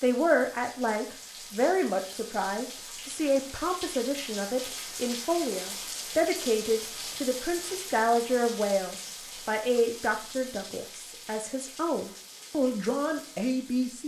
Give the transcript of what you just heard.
They were, at length, very much surprised to see a pompous edition of it in folio, dedicated to the Princess Dowager of Wales by a Dr. Douglas as his own. Drawn ABC